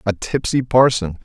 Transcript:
a tipsy parson,